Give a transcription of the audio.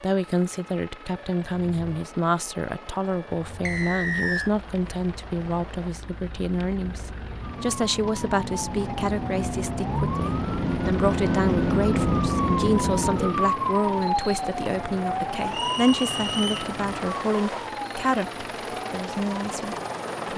Though he considered Captain Cunningham his master a tolerable fair man, he was not content to be robbed of his liberty and earnings. Just as she was about to speak, Kadok raised his stick quickly, then brought it down with great force, and Jean saw something black whirl and twist at the opening of the cave. Then she sat and looked about her, calling, "Kadok!" There was no answer.